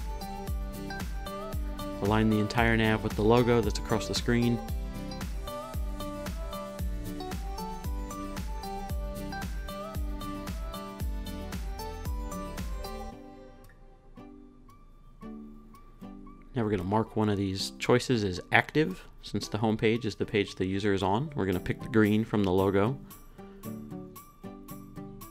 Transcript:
Align the entire nav with the logo that's across the screen. Now we're going to mark one of these choices as active. Since the home page is the page the user is on, we're going to pick the green from the logo.